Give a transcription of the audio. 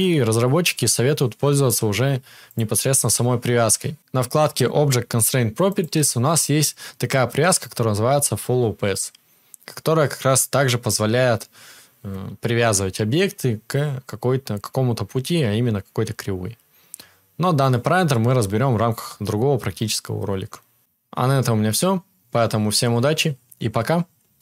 И разработчики советуют пользоваться уже непосредственно самой привязкой. На вкладке Object Constraint Properties у нас есть такая привязка, которая называется Follow Path, которая как раз также позволяет привязывать объекты к какому-то пути, а именно какой-то кривой. Но данный параметр мы разберем в рамках другого практического ролика. А на этом у меня все. Поэтому всем удачи и пока!